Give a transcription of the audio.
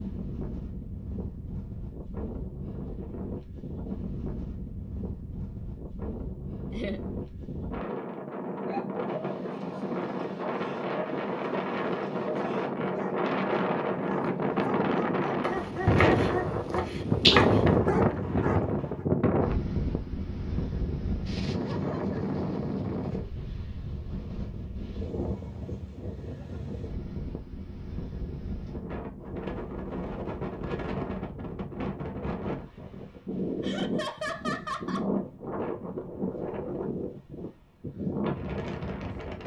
(no speech)